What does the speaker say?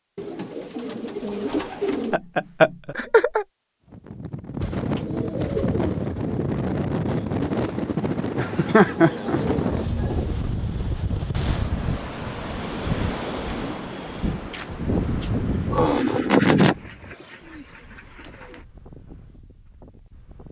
(no speech)